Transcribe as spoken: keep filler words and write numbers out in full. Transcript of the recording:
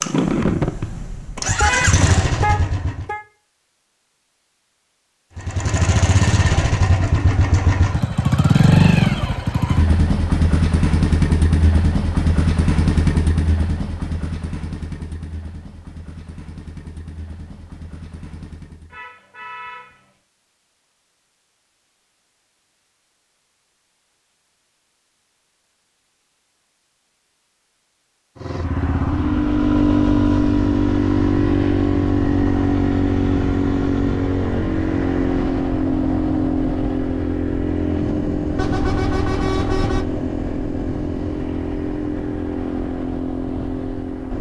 (no speech)